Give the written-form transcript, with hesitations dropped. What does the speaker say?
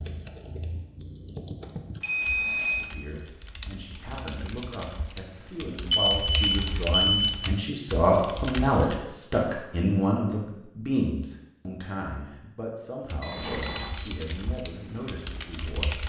Here, and she happened to look up at the ceiling while she was drawing, and she saw a mallet stuck in one of the beams. But somehow she had never noticed it before.